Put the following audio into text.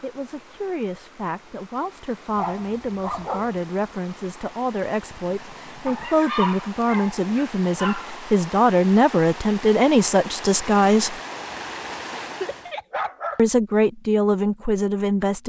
It was a curious fact that whilst her father made the most guarded references to all their exploits and clothed them with garments of euphemism, his daughter never attempted any such disguise. There is a great deal of inquisitive investigation